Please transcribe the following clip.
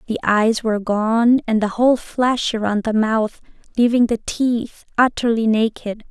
The eyes were gone, and the whole flesh around the mouth, leaving the teeth utterly naked.